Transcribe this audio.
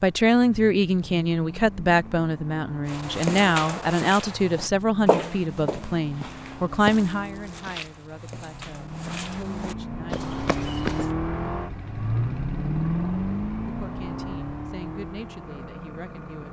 By trailing through Egan Canyon, we cut the backbone of the mountain range, and now, at an altitude of several hundred feet above the plain, we're climbing higher and higher the rugged plateau until we reach 9 Canteen, saying good-naturedly that he reckoned he would